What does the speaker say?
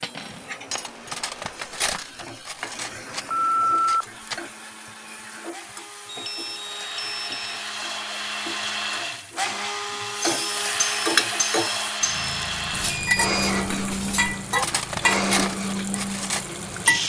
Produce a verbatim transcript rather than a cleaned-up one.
(no speech)